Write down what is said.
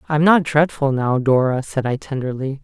"I'm not dreadful now, Dora," said I tenderly.